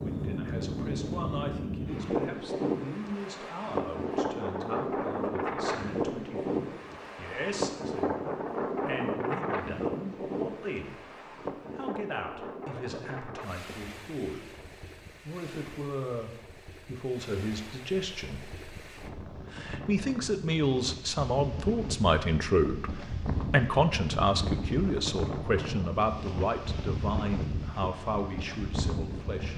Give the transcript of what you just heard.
Dinner has pressed one. I think it is perhaps the earliest hour which turns up with the Senate 24. Yes, said, and well done. What then? I'll get out if his appetite were good, or if also his digestion. Methinks at meals some odd thoughts might intrude, and conscience ask a curious sort of question about the right divine, how far we should sell flesh